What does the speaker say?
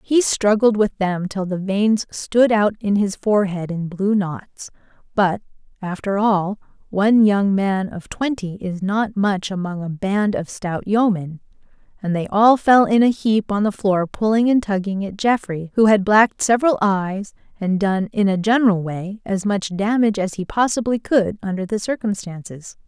He struggled with them till the veins stood out in his forehead in blue knots. But, after all, one young man of 20 is not much among a band of stout yeomen. And they all fell in a heap on the floor, pulling and tugging at Geoffrey, who had blacked several eyes and done, in a general way, as much damage as he possibly could under the circumstances.